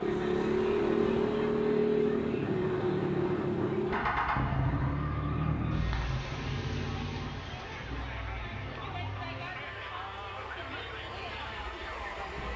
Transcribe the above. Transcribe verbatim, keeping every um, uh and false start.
(no speech)